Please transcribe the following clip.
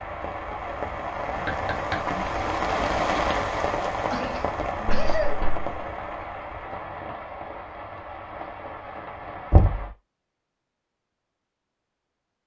(no speech)